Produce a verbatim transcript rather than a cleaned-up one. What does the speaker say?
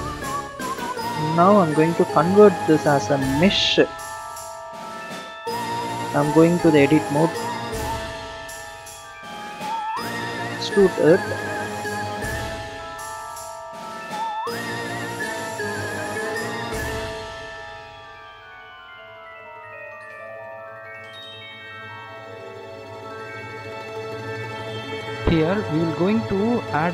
Now I'm going to convert this as a mesh. I'm going to the edit mode, extrude it, here we will going to add